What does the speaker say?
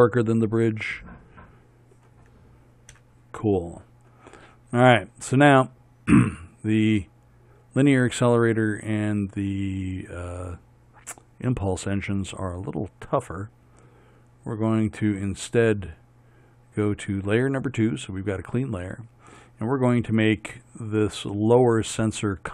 darker than the bridge. Cool. All right, so now the linear accelerator and the impulse engines are a little tougher. We're going to instead go to layer number 2, so we've got a clean layer, and we're going to make this lower sensor